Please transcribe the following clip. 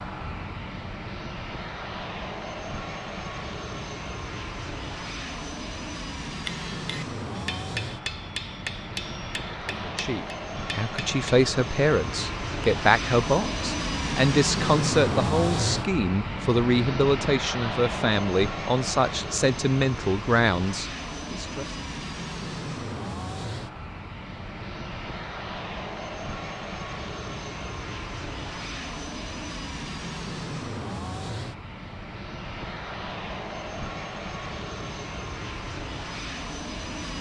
How could she face her parents, get back her bonds, and disconcert the whole scheme for the rehabilitation of her family on such sentimental grounds?